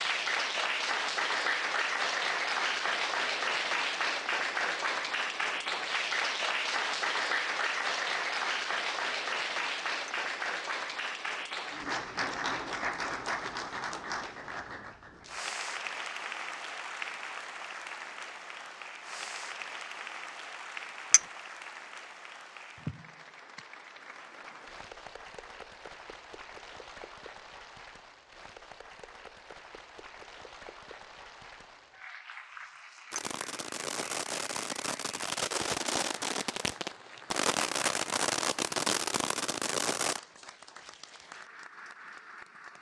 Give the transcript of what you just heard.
(no speech)